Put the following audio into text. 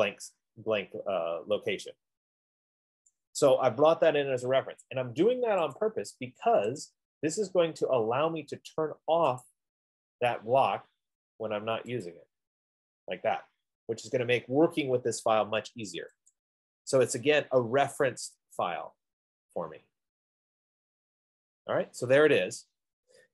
blank location. So I brought that in as a reference, and I'm doing that on purpose because this is going to allow me to turn off that block when I'm not using it, like that, which is going to make working with this file much easier. So it's, again, a reference file for me. All right, so there it is.